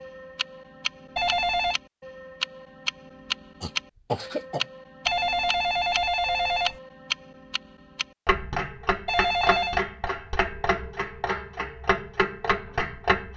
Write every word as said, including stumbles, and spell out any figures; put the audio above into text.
(no speech)